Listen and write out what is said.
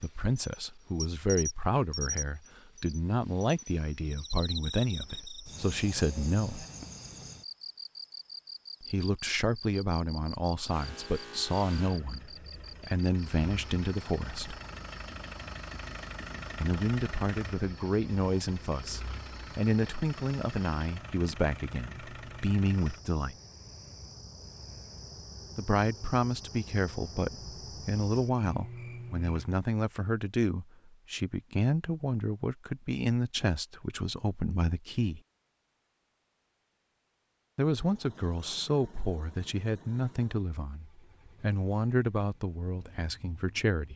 The princess, who was very proud of her hair, did not like the idea of parting with any of it, so she said no. He looked sharply about him on all sides, but saw no one, and then vanished into the forest. And the wind departed with a great noise and fuss, and in the twinkling of an eye he was back again, beaming with delight. The bride promised to be careful, but in a little while, when there was nothing left for her to do, she began to wonder what could be in the chest which was opened by the key. There was once a girl so poor that she had nothing to live on, and wandered about the world asking for charity.